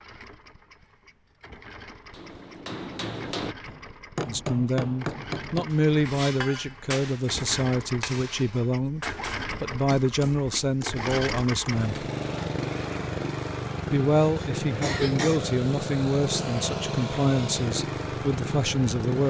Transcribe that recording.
He's condemned not merely by the rigid code of the society to which he belonged, but by the general sense of all honest men. Be well if he had been guilty of nothing worse than such compliances with the fashions of the world.